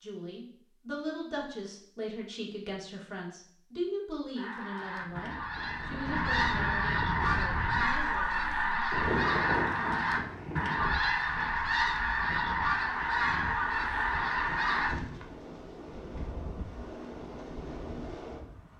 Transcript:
Julie, the little Duchess laid her cheek against her friend's. Do you believe in another life? She was a